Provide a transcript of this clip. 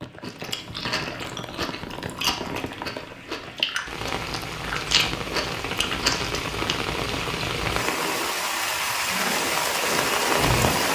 (no speech)